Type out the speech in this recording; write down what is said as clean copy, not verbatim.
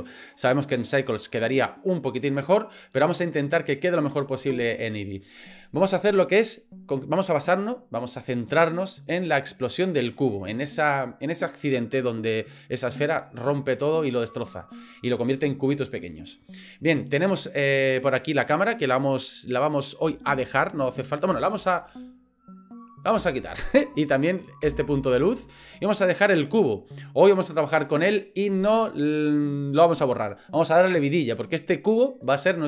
Sabemos que en Cycles quedaría un poquitín mejor, pero vamos a intentar que quede lo mejor posible en Eevee. Vamos a hacer lo que es, vamos a centrarnos en la explosión del cubo, en ese accidente donde esa esfera rompe todo y lo destroza, y lo convierte en cubitos pequeños. Bien, tenemos por aquí la cámara, que la vamos hoy a dejar, no hace falta, bueno, la vamos a quitar. Y también este punto de luz. Y vamos a dejar el cubo. Hoy vamos a trabajar con él y no lo vamos a borrar. Vamos a darle vidilla, porque este cubo va a ser